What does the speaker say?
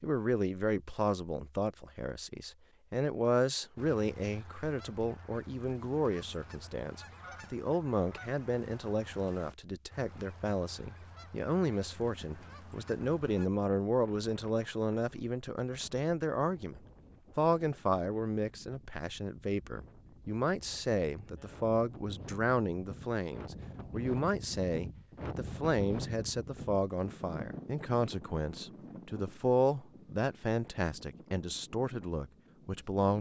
They were really very plausible and thoughtful heresies, and it was really a creditable or even glorious circumstance that the old monk had been intellectual enough to detect their fallacy. The only misfortune was that nobody in the modern world was intellectual enough even to understand their argument. Fog and fire were mixed in a passionate vapor. You might say that the fog was drowning the flames, or you might say that the flames had set the fog on fire. In consequence, to the full, that fantastic and distorted look which belonged